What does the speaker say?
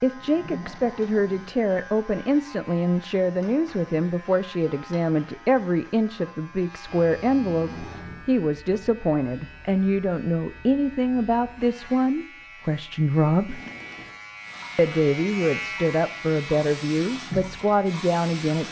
If Jake expected her to tear it open instantly and share the news with him before she had examined every inch of the big square envelope, he was disappointed. "And you don't know anything about this one?" questioned Rob. Said Davy, who had stood up for a better view, but squatted down again at